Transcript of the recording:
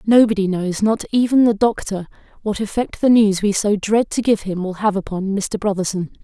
Nobody knows, not even the doctor, what effect the news we so dread to give him will have upon Mr. Brotherson.